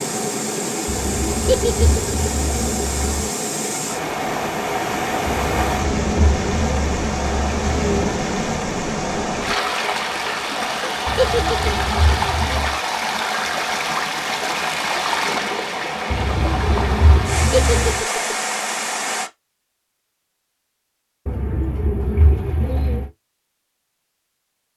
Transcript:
(no speech)